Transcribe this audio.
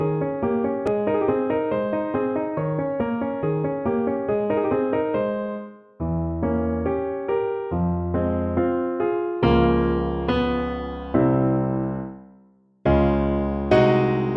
(no speech)